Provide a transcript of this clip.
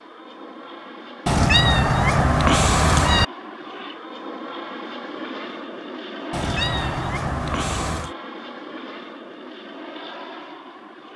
(no speech)